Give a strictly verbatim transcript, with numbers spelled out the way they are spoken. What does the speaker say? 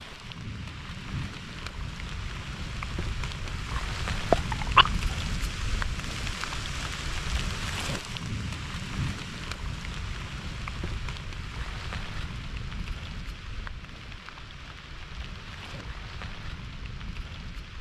(no speech)